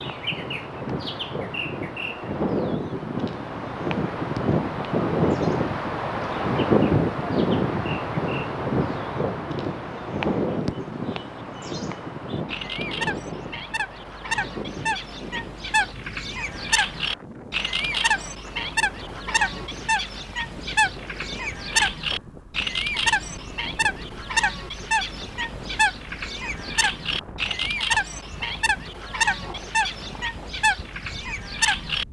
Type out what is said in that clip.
(no speech)